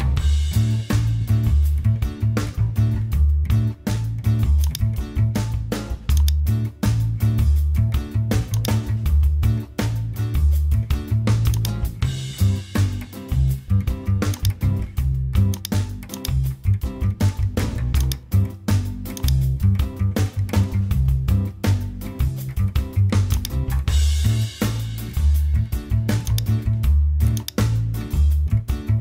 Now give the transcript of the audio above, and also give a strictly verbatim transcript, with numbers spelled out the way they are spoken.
(no speech)